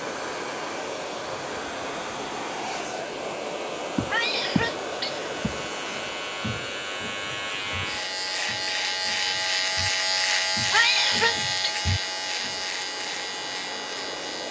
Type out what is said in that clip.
(no speech)